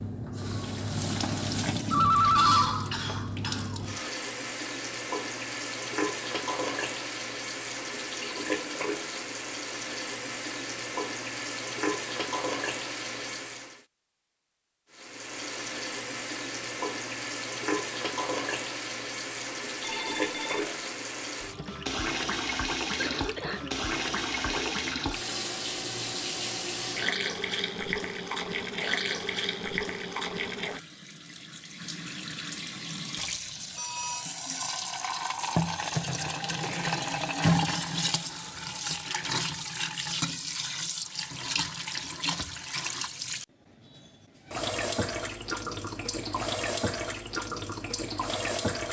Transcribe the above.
(no speech)